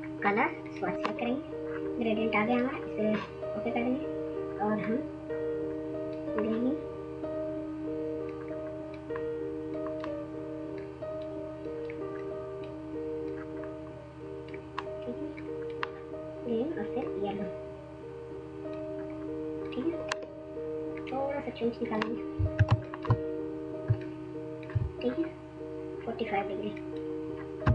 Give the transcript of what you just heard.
Colour स्वाद check करेंगे, gradient आ गया हमारा, इसे ओके कर देंगे और हम देंगे ग्रीन और फिर येलो। ठीक है, थोड़ा सा चूंच निकालेंगे। ठीक है, 45 डिग्री।